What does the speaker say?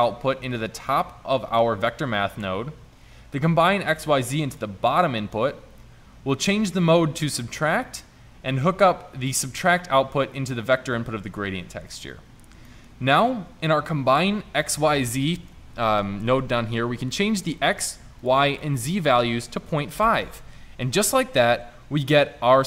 output into the top of our vector math node, the combine XYZ into the bottom input, we'll change the mode to subtract and hook up the subtract output into the vector input of the gradient texture. Now, in our combine XYZ node down here, we can change the X, Y, and Z values to 0.5. And just like that, we get our